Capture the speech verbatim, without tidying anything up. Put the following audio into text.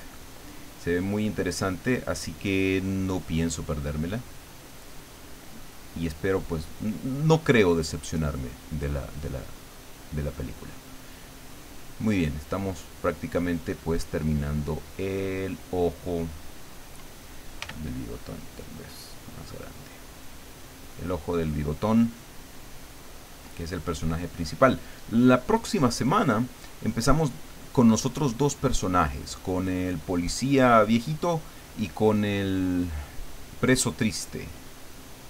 Se ve muy interesante, así que no pienso perdérmela. Y espero, pues, no creo decepcionarme de la, de la, de la película. Muy bien, estamos prácticamente pues terminando el ojo del bigotón, tal vez más grande. El ojo del bigotón, que es el personaje principal. La próxima semana empezamos con nosotros dos personajes, con el policía viejito y con el preso triste.